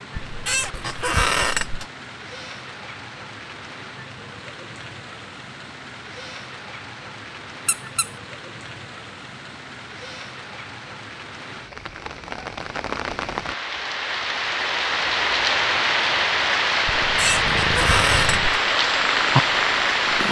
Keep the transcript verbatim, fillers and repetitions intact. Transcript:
(no speech)